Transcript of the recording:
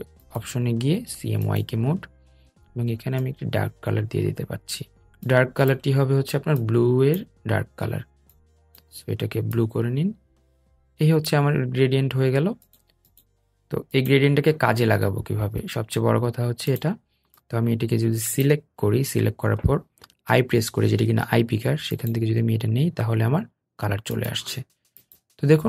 অপশনে গিয়ে CMYK mode এবং এখানে আমি একটি ডার্ক কালার দিয়ে দিতে পারছি। ডার্ক কালারটি হবে হচ্ছে আপনার ব্লু এর ডার্ক কালার। সো এটাকে ব্লু করে নিন। এই হচ্ছে আমার গ্রেডিয়েন্ট হয়ে গেল। তো এই গ্রেডিয়েন্টটাকে কাজে লাগাবো কিভাবে, সবচেয়ে বড় কথা হচ্ছে এটা। তো আমি এটিকে যদি সিলেক্ট করি, সিলেক্ট করার পর আই প্রেস করে, যেটি কিনা আই পিকার, সেখান থেকে যদি আমি এটা নেই তাহলে আমার কালার চলে আসছে। তো দেখুন